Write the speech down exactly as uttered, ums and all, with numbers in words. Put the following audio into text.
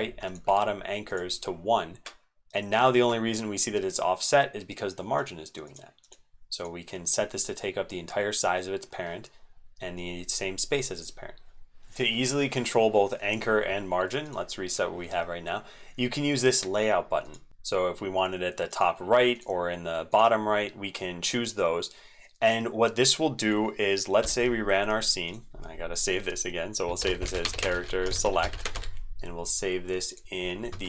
and bottom anchors to one. And now the only reason we see that it's offset is because the margin is doing that. So we can set this to take up the entire size of its parent and the same space as its parent. To easily control both anchor and margin, let's reset what we have right now. You can use this layout button. So if we wanted it at the top right or in the bottom right, we can choose those. And what this will do is, let's say we ran our scene, and I gotta save this again. So we'll save this as character select, and we'll save this in the